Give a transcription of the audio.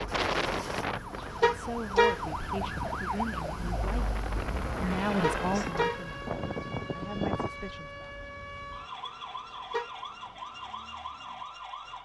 It's so hard to be patient with women in life. And now it is all working. I have my suspicions.